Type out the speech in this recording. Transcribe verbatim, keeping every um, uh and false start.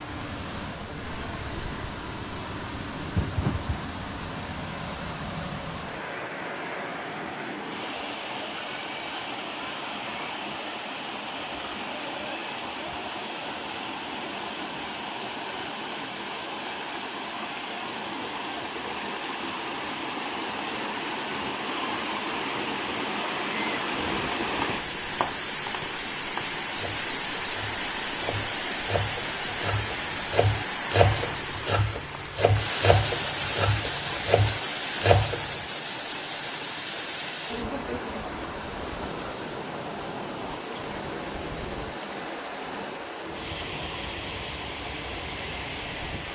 (no speech)